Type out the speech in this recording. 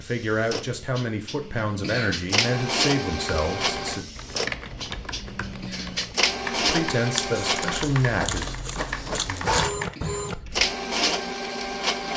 figure out just how many foot-pounds of energy men had saved themselves. Pretense that a special knack is